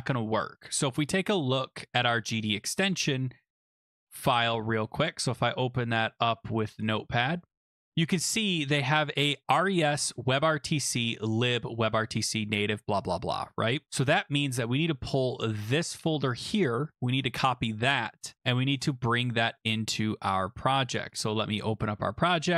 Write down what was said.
going to work. So if we take a look at our GD extension file real quick. So if I open that up with Notepad, you can see they have a res WebRTC lib WebRTC native blah, blah, blah, right? So that means that we need to pull this folder here. We need to copy that and we need to bring that into our project. So let me open up our project.